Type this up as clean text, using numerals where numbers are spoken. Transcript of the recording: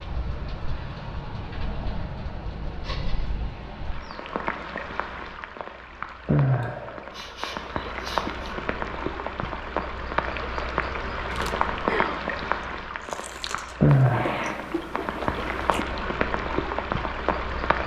(no speech)